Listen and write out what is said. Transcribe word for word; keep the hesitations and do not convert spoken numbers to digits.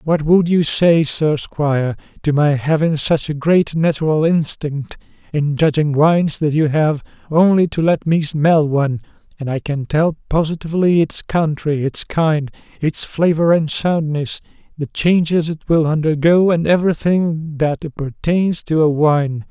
What would you say, Sir Squire, to my having such a great natural instinct in judging wines that you have only to let me smell one, and I can tell positively its country, its kind, its flavour and soundness, the changes it will undergo, and everything that pertains to a wine.